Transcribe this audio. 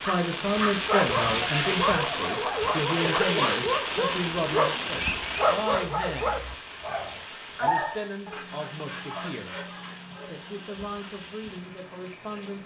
By the farmers demo and contractors who are doing demos have been robbing the state. I have a lieutenant of musketeers that with the right of reading the correspondence